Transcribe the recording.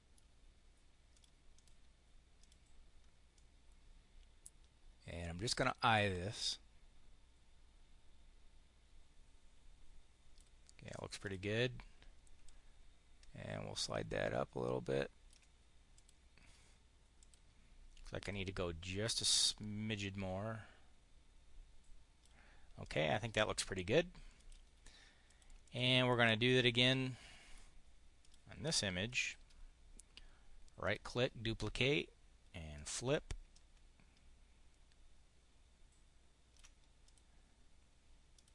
And I'm just going to eye this. Yeah, it looks pretty good. And we'll slide that up a little bit. Looks like I need to go just a smidgen more. Okay, I think that looks pretty good. And we're going to do that again on this image. Right click, duplicate, and flip.